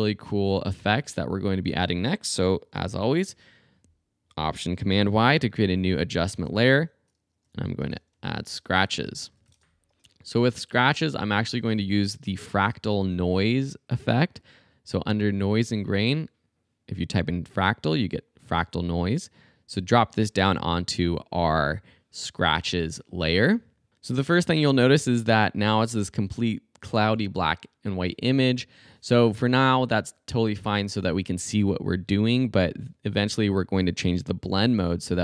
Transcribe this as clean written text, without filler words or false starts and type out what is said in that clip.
really cool effects that we're going to be adding next. So as always, Option Command Y to create a new adjustment layer. And I'm going to add scratches. So with scratches, I'm actually going to use the fractal noise effect. So under noise and grain, if you type in fractal, you get fractal noise. So drop this down onto our scratches layer. So the first thing you'll notice is that now it's this complete cloudy black and white image. So for now, that's totally fine so that we can see what we're doing, but eventually we're going to change the blend mode so that